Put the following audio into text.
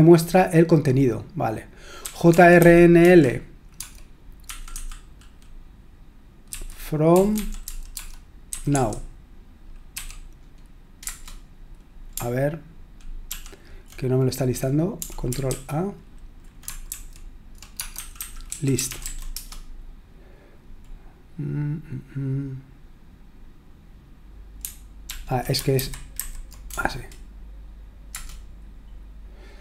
muestra el contenido, vale. JRNL from now. A ver, que no me lo está listando. Control A. List. Ah, es que es así.